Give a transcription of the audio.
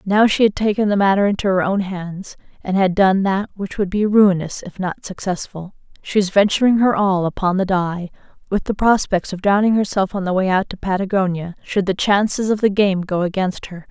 Now she had taken the matter into her own hands, and had done that which would be ruinous if not successful. She was venturing her all upon the die, with the prospects of drowning herself on the way out to Patagonia, should the chances of the game go against her.